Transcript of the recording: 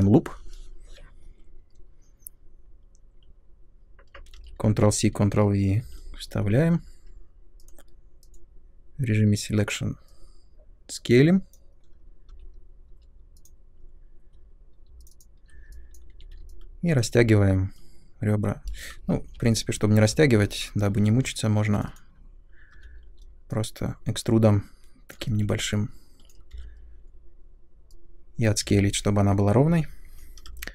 loop. Ctrl-C, Ctrl-V вставляем. В режиме Selection скейлим. И растягиваем ребра. Ну, в принципе, чтобы не растягивать, дабы не мучиться, можно просто экструдом таким небольшим и отскейлить, чтобы она была ровной.